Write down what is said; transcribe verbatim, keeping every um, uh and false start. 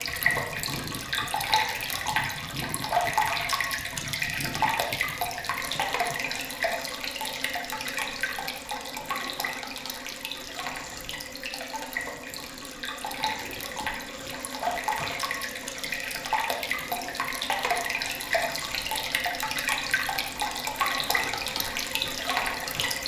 (no speech)